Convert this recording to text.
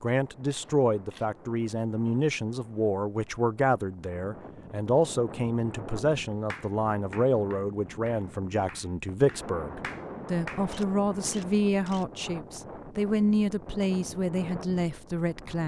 Grant destroyed the factories and the munitions of war which were gathered there, and also came into possession of the line of railroad which ran from Jackson to Vicksburg. After rather severe hardships, they were near the place where they had left the Red Cloud.